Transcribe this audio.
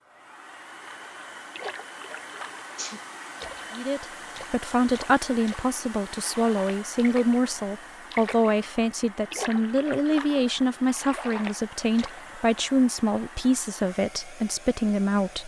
Eat it, but found it utterly impossible to swallow a single morsel, although I fancied that some little alleviation of my suffering was obtained by chewing small pieces of it and spitting them out.